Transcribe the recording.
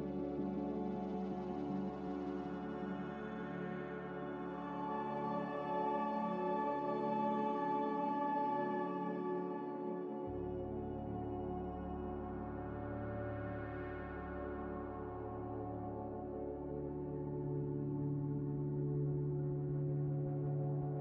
(no speech)